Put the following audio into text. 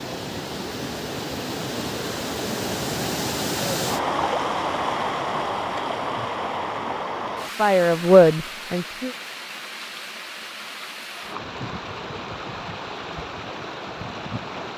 Fire of wood and